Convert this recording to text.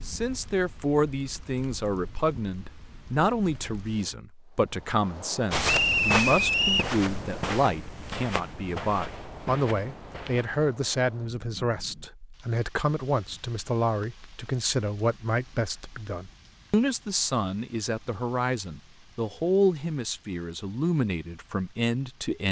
Since therefore these things are repugnant, not only to reason, but to common sense, we must conclude that light cannot be a body. On the way, they had heard the sad news of his arrest, and they had come at once to Mr. Lowry to consider what might best be done. As soon as the sun is at the horizon, the whole hemisphere is illuminated from end to end.